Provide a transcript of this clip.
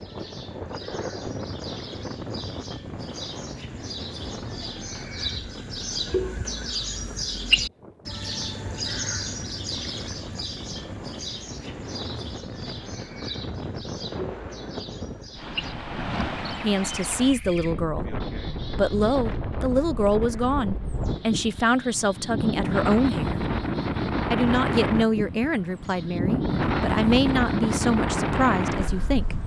Hands to seize the little girl. But lo, the little girl was gone, and she found herself tugging at her own hair. "I do not yet know your errand," replied Mary, "but I may not be so much surprised as you think."